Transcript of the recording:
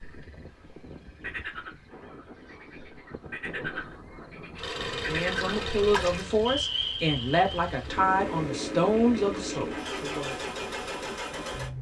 Hands on the pillars of the forest and lap like a tide on the stones of the slope.